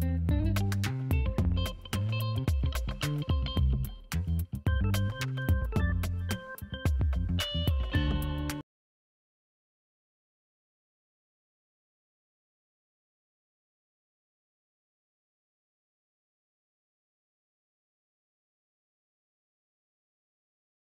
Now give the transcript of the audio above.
(no speech)